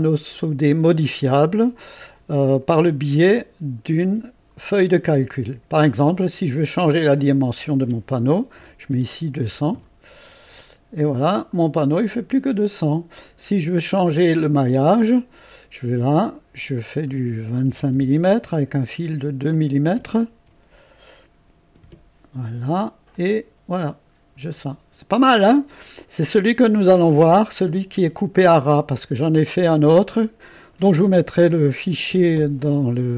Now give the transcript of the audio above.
nos soudés modifiables par le biais d'une feuille de calcul. Par exemple, si je veux changer la dimension de mon panneau, je mets ici 200. Et voilà, mon panneau, il ne fait plus que 200. Si je veux changer le maillage, je vais là, je fais du 25 mm avec un fil de 2 mm. Voilà, et voilà, j'ai ça. C'est pas mal, hein? C'est celui que nous allons voir, celui qui est coupé à ras, parce que j'en ai fait un autre, dont je vous mettrai le fichier dans le